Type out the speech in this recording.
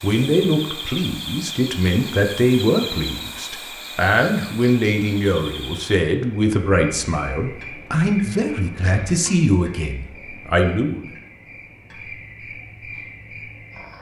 When they looked pleased, it meant that they were pleased. And when Lady Muriel said, with a bright smile, "I'm very glad to see you again," I knew